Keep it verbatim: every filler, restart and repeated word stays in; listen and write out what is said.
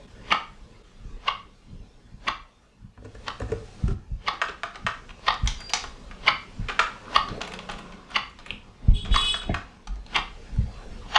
(no speech)